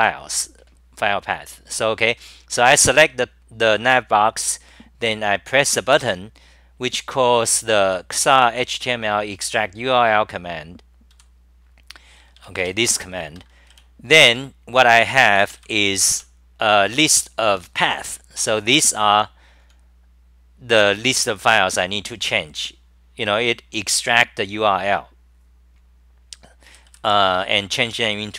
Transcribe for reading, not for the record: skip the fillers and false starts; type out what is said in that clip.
file path. So so I select the nav box, then I press the button which calls the XAR HTML extract URL command. This command. Then what I have is a list of paths. So these are the list of files I need to change. It extract the URL and change them